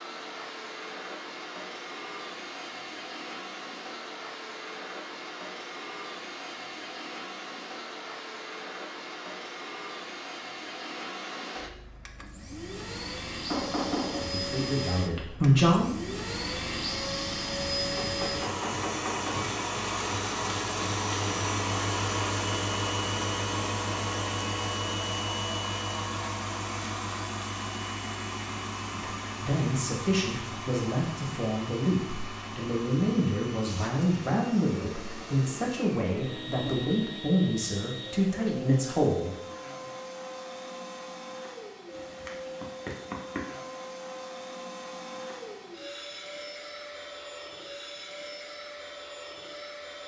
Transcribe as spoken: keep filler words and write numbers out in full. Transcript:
John? Then sufficient was left to form the loop, and the remainder was wound round the loop in such a way that the weight only served to tighten its hold.